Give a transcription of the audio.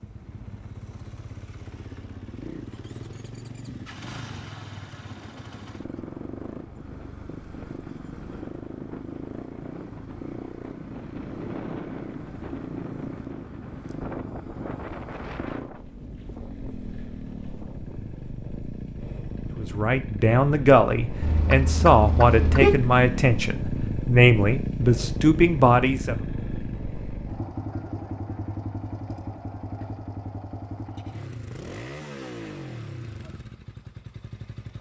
Right down the gully and saw what had taken my attention, namely the stooping bodies of